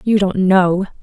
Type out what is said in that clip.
You don't know.